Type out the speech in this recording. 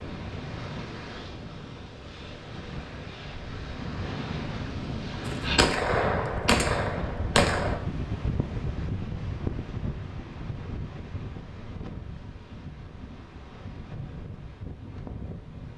(no speech)